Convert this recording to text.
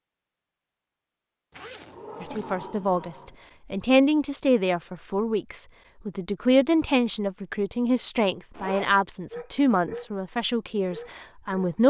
31st of August, intending to stay there for 4 weeks, with the declared intention of recruiting his strength by an absence of 2 months from official cares and with no